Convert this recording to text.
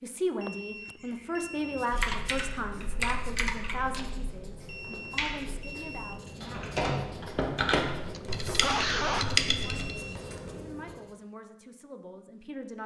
You see, Wendy, when the first baby laughed for the first time, its laugh opened in 1,000 pieces, and it all went skipping about. Even Michael was in words of 2 syllables, and Peter did not